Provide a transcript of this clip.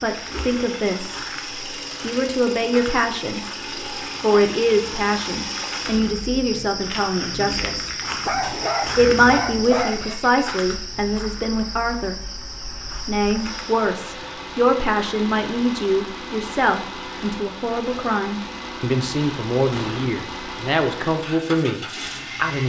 But think of this. You are to obey your passion, for it is passion, and you deceive yourself in calling it justice. It might be with you precisely as it has been with Arthur. Nay, worse, your passion might lead you, yourself, into a horrible crime. I've been seen for more than a year, and that was comfortable for me. I didn't